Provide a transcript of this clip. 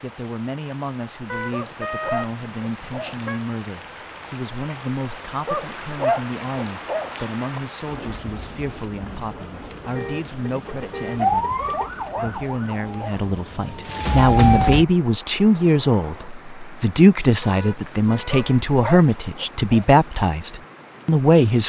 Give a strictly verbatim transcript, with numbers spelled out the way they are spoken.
Yet there were many among us who believed that the colonel had been intentionally murdered. He was one of the most competent colonels in the army, but among his soldiers he was fearfully unpopular. Our deeds were no credit to anybody, though here and there we had a little fight. Now, when the baby was two years old, the Duke decided that they must take him to a hermitage to be baptized. On the way, his